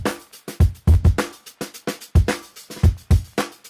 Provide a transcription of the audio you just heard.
(no speech)